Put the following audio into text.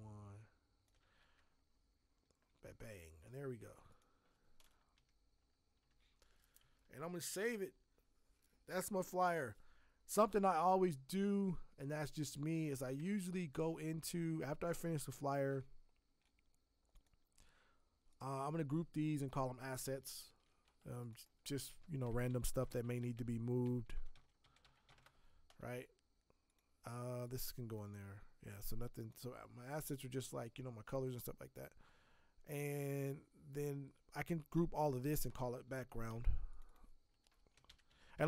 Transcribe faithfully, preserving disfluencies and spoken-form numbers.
One. Bang. And there we go. And I'm going to save it. That's my flyer. Something I always do, and that's just me, is I usually go into, after I finish the flyer, uh, I'm going to group these and call them assets. Um, just, you know, random stuff that may need to be moved. Right? Uh, this can go in there. Yeah, so nothing. So my assets are just like, you know, my colors and stuff like that. And then I can group all of this and call it background.